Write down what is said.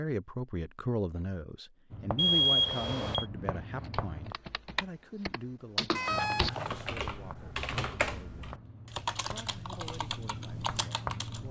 very appropriate curl of the nose, and Mealy White Cotton offered to bet a half a pint that I couldn't do the like of the sort of walker. But I had already fortified myself